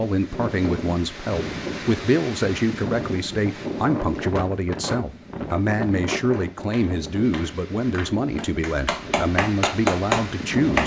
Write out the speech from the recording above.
in parting with one's pelt. With bills, as you correctly state, I'm punctuality itself. A man may surely claim his dues, but when there's money to be lent, a man must be allowed to choose.